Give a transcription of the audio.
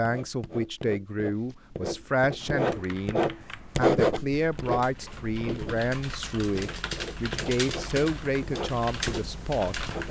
banks of which they grew was fresh and green, and a clear bright stream ran through it, which gave so great a charm to the spot